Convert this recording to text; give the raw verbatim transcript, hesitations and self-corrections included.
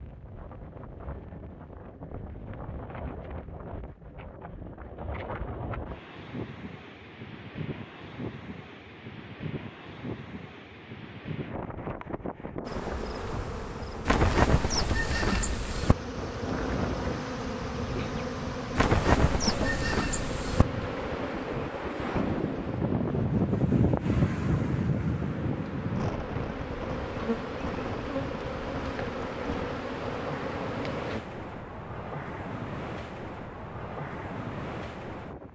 (no speech)